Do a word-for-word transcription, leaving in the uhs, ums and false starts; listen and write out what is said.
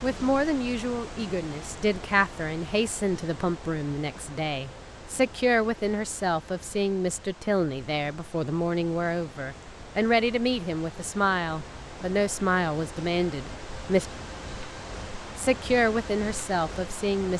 With more than usual eagerness did Catherine hasten to the pump room the next day, secure within herself of seeing Mister Tilney there before the morning were over, and ready to meet him with a smile, but no smile was demanded. Miss Secure within herself of seeing Mister